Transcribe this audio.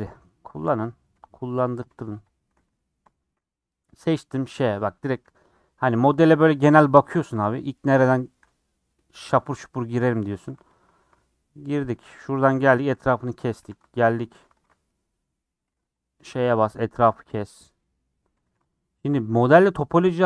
kullanın. Kullandırtırın. Seçtim bak direkt hani modele böyle genel bakıyorsun abi. İlk nereden şapur şupur girerim diyorsun. Girdik. Şuradan geldik. Etrafını kestik. Geldik. Bas. Etrafı kes. Şimdi modelle topoloji